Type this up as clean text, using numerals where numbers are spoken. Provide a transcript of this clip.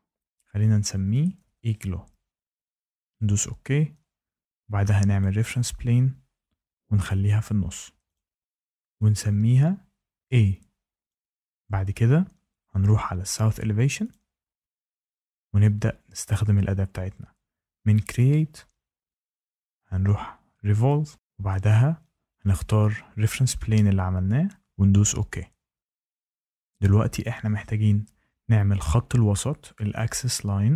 خلينا نسميه إيجلو. ندوس أوكي، وبعدها نعمل ريفرنس بلين ونخليها في النص ونسميها A. بعد كده هنروح على South Elevation ونبدأ نستخدم الأداة بتاعتنا. من Create هنروح Revolve، وبعدها هنختار Reference Plane اللي عملناه وندوس أوكي. دلوقتي احنا محتاجين نعمل خط الوسط الأكسس لاين